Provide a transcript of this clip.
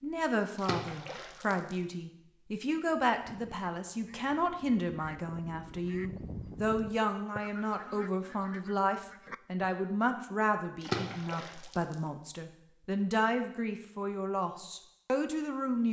"Never, father," cried Beauty. "If you go back to the palace you cannot hinder my going after you. Though young I am not over fond of life, and I would much rather be eaten up by the monster than die of grief for your loss. Go to the room